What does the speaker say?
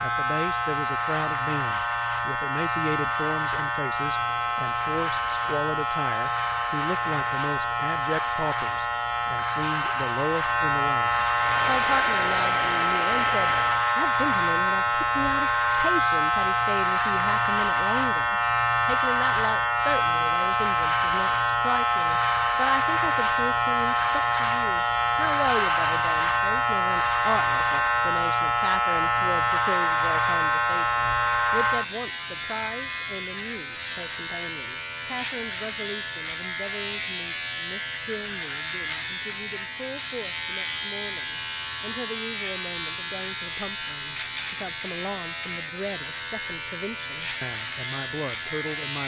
At the base there was a crowd of men, with emaciated forms and faces, and coarse, squalid attire, who looked like the most abject paupers, and seemed the lowest in the land. Our partner now drew near and said, "That gentleman would have put me out of patience had he stayed with you half a minute longer. Taken in that light, certainly their resemblance is not striking, but I think I could place them in such view. How well your brother done! There's never an artless explanation of Catherine's swerve to close their conversation, which at once surprised and amused her companion. Catherine's resolution of endeavouring to meet Miss Kilner again continued in full force the next morning, until the usual moment of going to the pump room. She felt some alarm from the dread of a second prevention, and my blood curdled in my